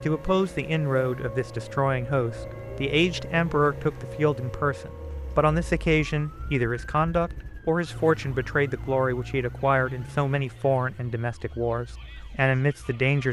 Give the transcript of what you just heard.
To oppose the inroad of this destroying host, the aged emperor took the field in person, but on this occasion, either his conduct or his fortune betrayed the glory which he had acquired in so many foreign and domestic wars, and amidst the dangers